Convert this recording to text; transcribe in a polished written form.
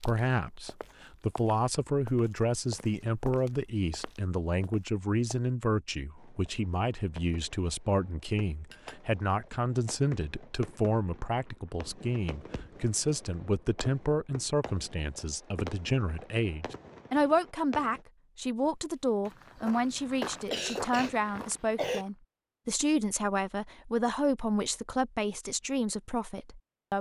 Perhaps the philosopher who addresses the Emperor of the East in the language of reason and virtue, which he might have used to a Spartan king, had not condescended to form a practicable scheme consistent with the temper and circumstances of a degenerate age. "And I won't come back." She walked to the door, and when she reached it, she turned round and spoke again. The students, however, were the hope on which the club based its dreams of profit.